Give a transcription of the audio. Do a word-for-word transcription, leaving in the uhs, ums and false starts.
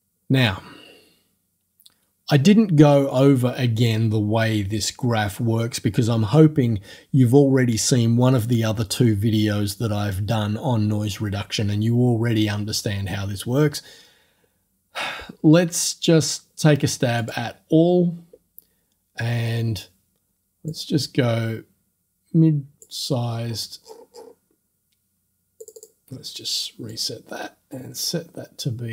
Now, I didn't go over again the way this graph works because I'm hoping you've already seen one of the other two videos that I've done on noise reduction and you already understand how this works. Let's just take a stab at all and let's just go mid-sized. Let's just reset that and set that to be